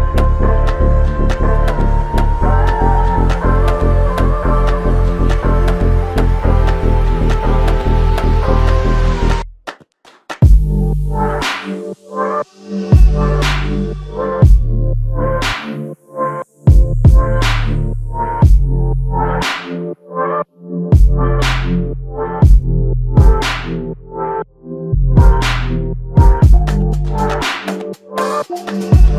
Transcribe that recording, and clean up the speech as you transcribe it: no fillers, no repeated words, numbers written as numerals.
(no speech)